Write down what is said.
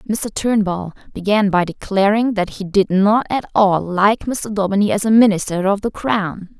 Mr. Turnbull began by declaring that he did not at all like Mr. Daubeny as a minister of the Crown.